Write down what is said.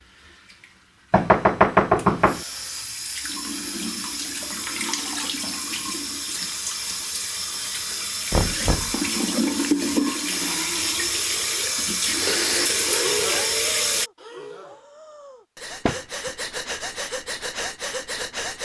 (no speech)